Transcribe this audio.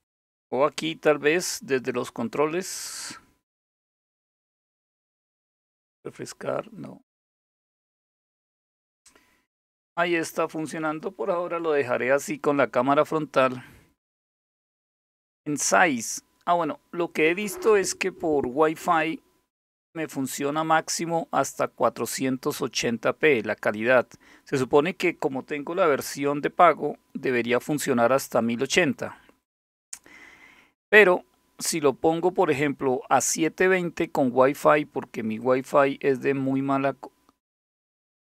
O aquí tal vez desde los controles. Refrescar, no. Ahí está funcionando. Por ahora lo dejaré así con la cámara frontal. En size. Bueno, lo que he visto es que por Wi-Fi me funciona máximo hasta 480p la calidad. Se supone que como tengo la versión de pago debería funcionar hasta 1080. Pero si lo pongo por ejemplo a 720 con Wi-Fi, porque mi Wi-Fi es de muy mala